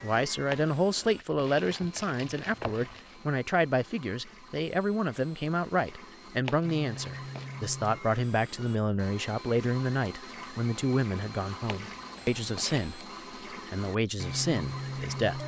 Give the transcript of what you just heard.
Why, sir, I done a whole slate full o' letters and signs, and afterward, when I tried by figures, they every one of them come out right, and brung the answer." This thought brought him back to the millinery shop later in the night, when the two women had gone home. "Wages of sin, and the wages of sin is death."